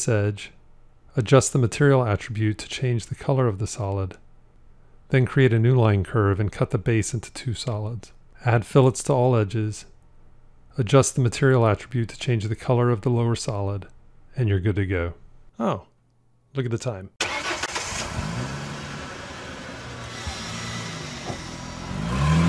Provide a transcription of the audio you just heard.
edge, adjust the material attribute to change the color of the solid. Then create a new line curve and cut the base into 2 solids. Add fillets to all edges, adjust the material attribute to change the color of the lower solid, and you're good to go. Oh, look at the time.